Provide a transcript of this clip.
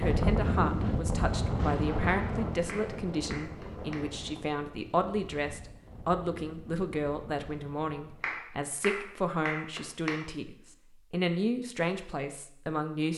Her tender heart was touched by the apparently desolate condition in which she found the oddly dressed, odd-looking little girl that winter morning. As sick for home, she stood in tears, in a new, strange place, among new,